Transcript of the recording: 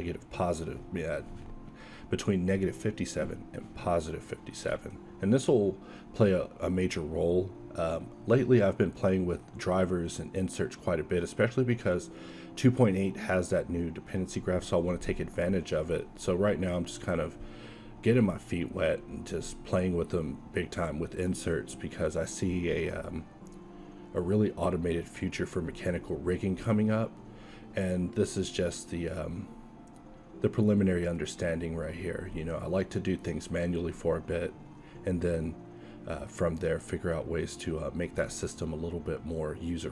negative positive, between negative 57 and positive 57. And this will play a major role. Lately I've been playing with drivers and inserts quite a bit, especially because 2.8 has that new dependency graph, so I want to take advantage of it. So right now I'm just kind of getting my feet wet and just playing with them big time with inserts, because I see a really automated future for mechanical rigging coming up, and this is just the preliminary understanding right here. You know, I like to do things manually for a bit, and then from there figure out ways to make that system a little bit more user